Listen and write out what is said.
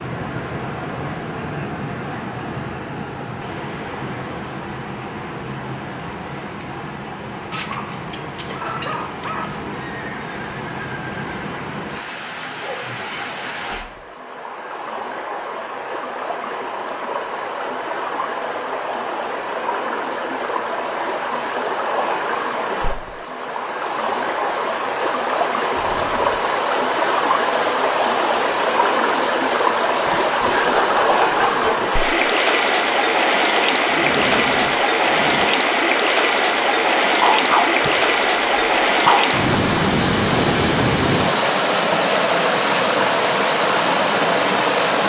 (no speech)